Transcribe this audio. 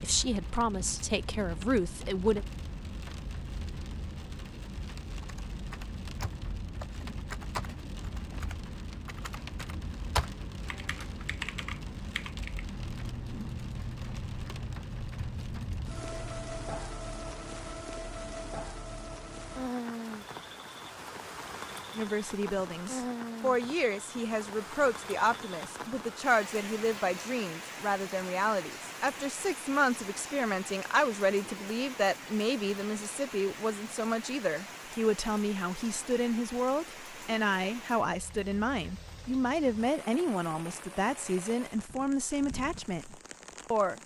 If she had promised to take care of Ruth, it wouldn't. University buildings. For years, he has reproached the optimist with the charge that he lived by dreams rather than realities. After 6 months of experimenting, I was ready to believe that maybe the Mississippi wasn't so much either. He would tell me how he stood in his world, and how I stood in mine. You might have met anyone almost at that season and formed the same attachment. Or